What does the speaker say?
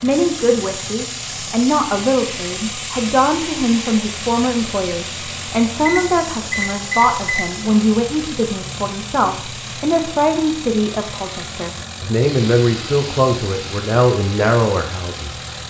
Many good wishes, and not a little trade, had gone to him from his former employers, and some of their customers bought of him when he went into business for himself in the thriving city of Colchester. His name and memory still clung to it were now in narrower houses.